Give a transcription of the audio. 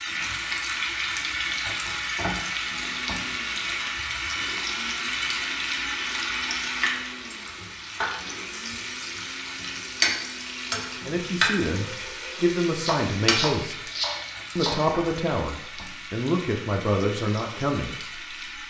And if you see them, give them a sign to make haste. On the top of the tower, and look if my brothers are not coming.